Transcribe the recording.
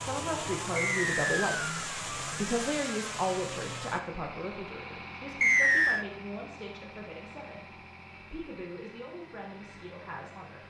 Some of our streetcars use a double light. Because they are used all winter to act the part of a refrigerator. It was constructed by making one stitch and forgetting 7. Peekaboo is the only friend a mosquito has on Earth.